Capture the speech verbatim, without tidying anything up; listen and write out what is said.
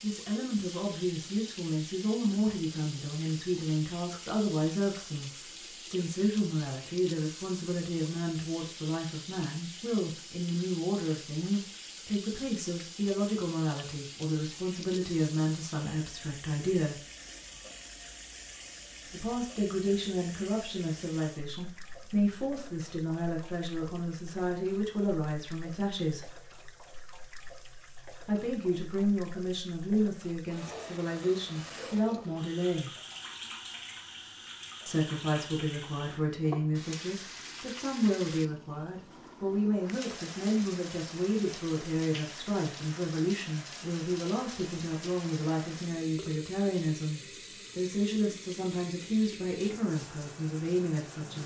This element of obvious usefulness is all the more to be counted on in sweetening tasks otherwise irksome, since social morality, the responsibility of man towards the life of man, will, in the new order of things, take the place of theological morality, or the responsibility of man to some abstract idea. The past degradation and corruption of civilization may force this denial of pleasure upon the society which will arise from its ashes. I beg you to bring your commission of lunacy against civilization without more delay. Sacrifice will be required for attaining this object, but some will be required, for we may hope that men who have just waded through a period of strife and revolution will be the last to put up long with a life of mere utilitarianism. The socialists are sometimes accused by ignorant persons of aiming at such an